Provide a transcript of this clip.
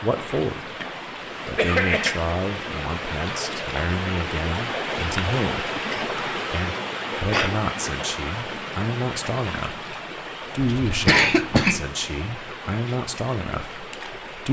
What for? That they may try not hence tyranny again into him. Beg not, said she, I am not strong enough. Do you, Shank, said she, I am not strong enough.